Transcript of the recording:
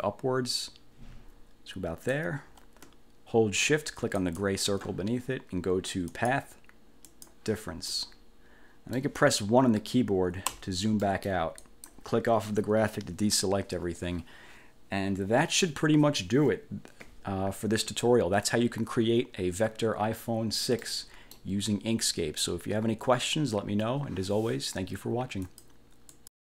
upwards to about there. Hold Shift, click on the gray circle beneath it, and go to Path, Difference. Now you can press 1 on the keyboard to zoom back out. Click off of the graphic to deselect everything. And that should pretty much do it for this tutorial. That's how you can create a Vector iPhone 6 using Inkscape. So if you have any questions, let me know. And as always, thank you for watching.